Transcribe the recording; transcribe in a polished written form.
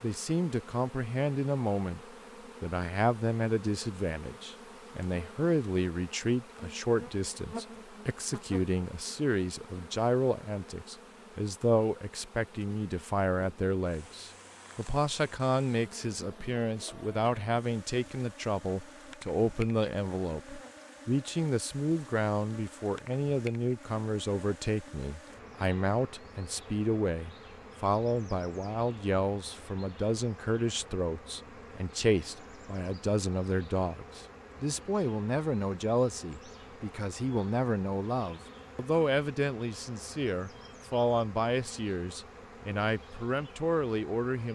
They seem to comprehend in a moment that I have them at a disadvantage, and they hurriedly retreat a short distance, executing a series of gyral antics as though expecting me to fire at their legs. The Pasha Khan makes his appearance without having taken the trouble to open the envelope, reaching the smooth ground before any of the newcomers overtake me. I mount and speed away, followed by wild yells from a dozen Kurdish throats and chased by a dozen of their dogs. This boy will never know jealousy, because he will never know love. Although evidently sincere, fall on biased ears, and I peremptorily order him